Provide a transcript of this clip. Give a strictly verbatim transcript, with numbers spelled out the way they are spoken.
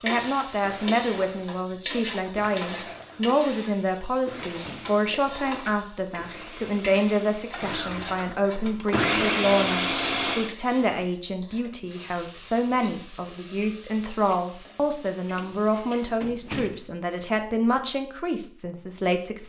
They had not dared to meddle with me while the chief lay dying, nor was it in their policy, for a short time after that, to endanger their succession by an open breach with Lorna, whose tender age and beauty held so many of the youth in thrall, also the number of Montoni's troops, and that it had been much increased since his late succession.